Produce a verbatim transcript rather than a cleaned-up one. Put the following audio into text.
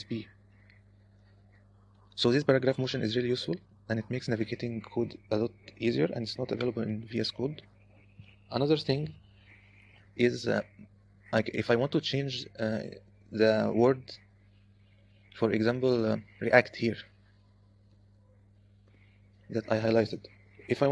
speed. So this paragraph motion is really useful, and it makes navigating code a lot easier, and it's not available in V S Code. Another thing is uh, like if I want to change uh, the word, for example, uh, React here that I highlighted. If I